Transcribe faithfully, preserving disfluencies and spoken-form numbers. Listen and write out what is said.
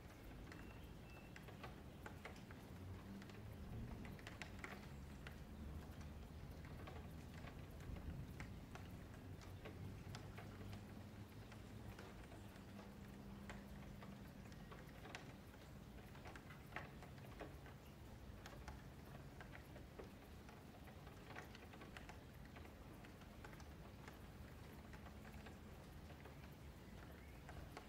(no speech)